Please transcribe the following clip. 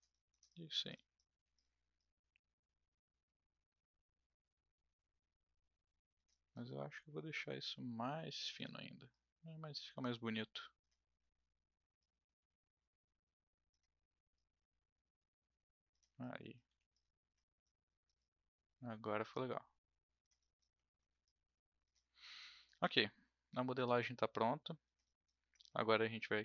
you see. Mas eu acho que eu vou deixar isso mais fino ainda, mas fica mais bonito. Aí. Agora ficou legal. Ok, a modelagem está pronta. Agora a gente vai